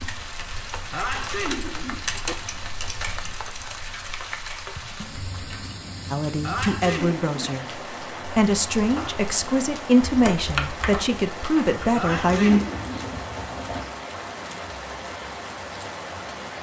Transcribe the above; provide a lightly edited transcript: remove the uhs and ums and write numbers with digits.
From Edward Roser, and a strange, exquisite intimation that she could prove it better by